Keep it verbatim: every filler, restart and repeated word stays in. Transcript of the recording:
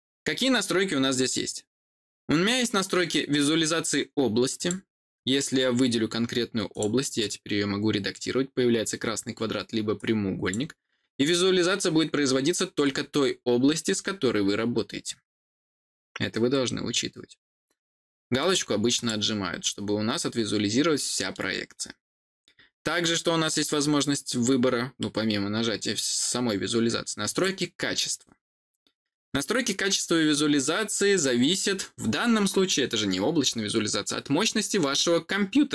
Какие настройки у нас здесь есть? У меня есть настройки визуализации области. Если я выделю конкретную область, я теперь ее могу редактировать, появляется красный квадрат либо прямоугольник. И визуализация будет производиться только той области, с которой вы работаете. Это вы должны учитывать. Галочку обычно отжимают, чтобы у нас отвизуализировать вся проекция. Также, что у нас есть возможность выбора, ну помимо нажатия самой визуализации, настройки качества. Настройки качества визуализации зависят, в данном случае это же не облачная визуализация, от мощности вашего компьютера.